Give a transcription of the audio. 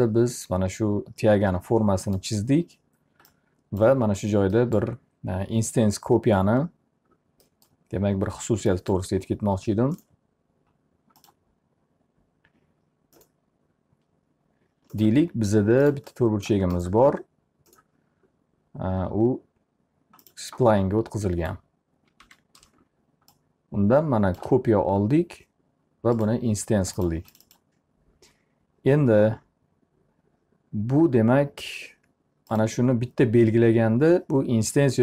Biz mana shu Tiagani formasini chizdik va mana shu joyda bir instance kopiyani, demak bir xususiyati to'g'risida aytib ketmoqchi edim. Deylik, bizda bitta to'rtburchagimiz bor. U spline ga o'tkazilgan. Undan mana kopiya oldik va buni instance qildik. Endi bu demak mana shuni bitta belgilaganda bu instance